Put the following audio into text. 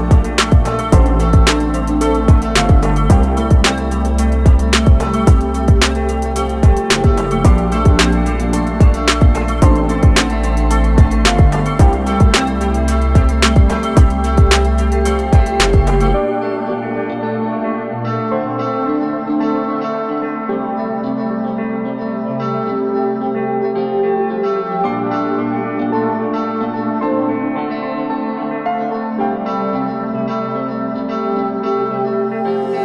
(no speech)